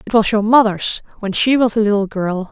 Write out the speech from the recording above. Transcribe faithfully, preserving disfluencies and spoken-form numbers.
It was your mother's when she was a little girl.